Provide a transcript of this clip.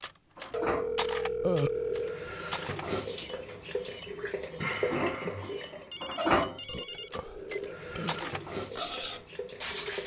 (no speech)